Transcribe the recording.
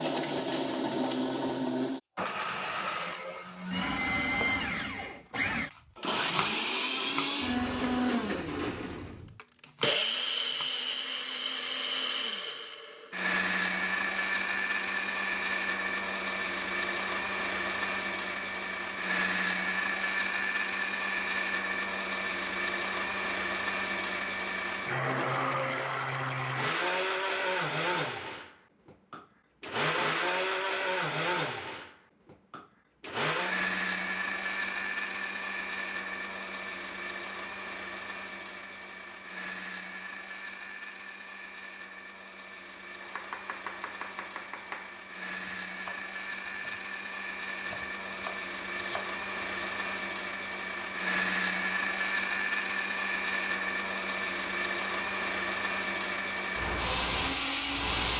(no speech)